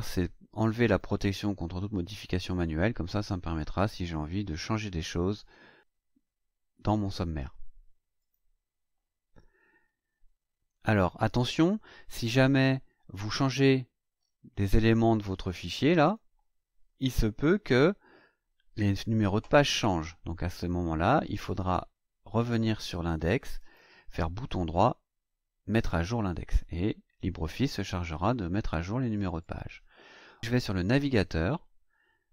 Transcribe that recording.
c'est enlever la protection contre toute modification manuelle. Comme ça, ça me permettra, si j'ai envie, de changer des choses dans mon sommaire. Alors, attention, si jamais vous changez des éléments de votre fichier, là, il se peut que les numéros de page changent. Donc à ce moment-là, il faudra revenir sur l'index, faire bouton droit, mettre à jour l'index. Et LibreOffice se chargera de mettre à jour les numéros de page. Je vais sur le navigateur.